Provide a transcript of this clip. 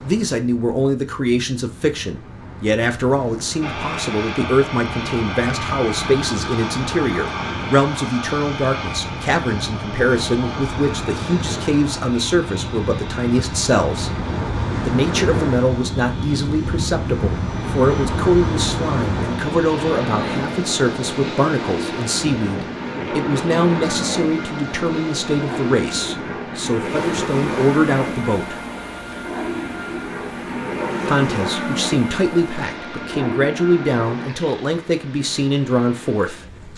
These I knew were only the creations of fiction, yet after all it seemed possible that the Earth might contain vast hollow spaces in its interior, realms of eternal darkness, caverns in comparison with which the hugest caves on the surface were but the tiniest cells. The nature of the metal was not easily perceptible, for it was coated with slime and covered over about half its surface with barnacles and seaweed. It was now necessary to determine the state of the race, so Featherstone ordered out the boat. Contests, which seemed tightly packed, but came gradually down until at length they could be seen and drawn forth.